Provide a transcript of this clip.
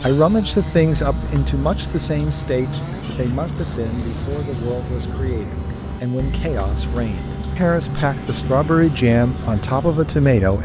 I rummage the things up into much the same state that they must have been before the world was created, and when chaos reigned. Harris packed the strawberry jam on top of a tomato